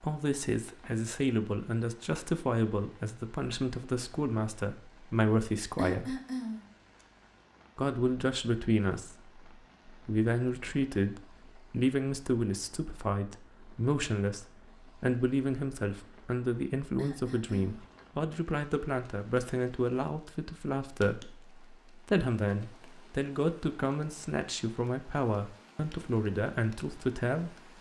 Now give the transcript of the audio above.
All this is as assailable and as justifiable as the punishment of the schoolmaster, my worthy squire. God will judge between us. We then retreated, leaving Mr. Willis stupefied, motionless, and believing himself under the influence of a dream. "God," replied the planter, bursting into a loud fit of laughter. "Tell him then. Tell God to come and snatch you from my power. Come to Florida, and truth to tell,